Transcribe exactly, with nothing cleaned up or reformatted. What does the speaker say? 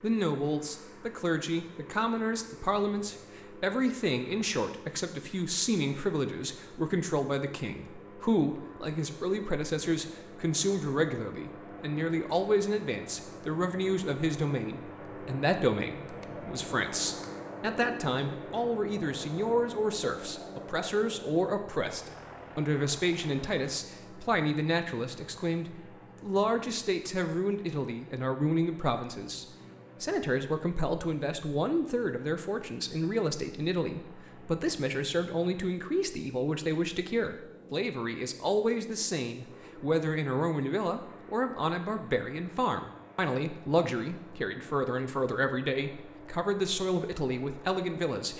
The nobles, the clergy, the commoners, the parliaments, everything, in short, except a few seeming privileges, were controlled by the king, who, like his early predecessors, consumed regularly, and nearly always in advance, the revenues of his domain, and that domain was France. At that time, all were either seigneurs or serfs, oppressors or oppressed. Under Vespasian and Titus, Pliny the naturalist exclaimed, "Large estates have ruined Italy and are ruining the provinces." Senators were compelled to invest one-third of their fortunes in real estate in Italy, but this measure served only to increase the evil which they wished to cure. Slavery is always the same, whether in a Roman villa or on a barbarian farm. Finally, luxury, carried further and further every day, covered the soil of Italy with elegant villas,